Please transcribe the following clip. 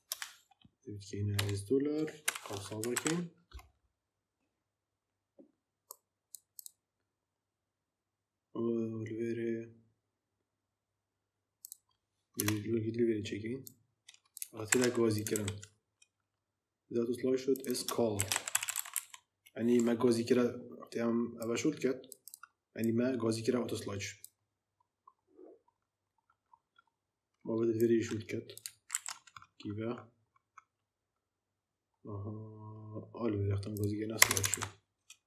نكتب هنا $، قوس كاين والفيري اللي تشيكين هاتي قوازي كرا ذاتو سلاش شد is called يعني ما قوازي كرا تيام أبشوت كات يعني ما قوازي كرا أوتو سلاش ما بدأ فيري شوت كات كيفا أول فيري أختم قوازي كرا سلاش